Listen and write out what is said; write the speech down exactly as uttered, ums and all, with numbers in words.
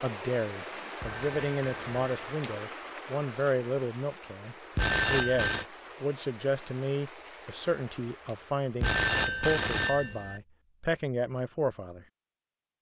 of dairy, exhibiting in its modest window one very little milk can, three eggs, would suggest to me the certainty of finding the poultry hard by, pecking at my forefather.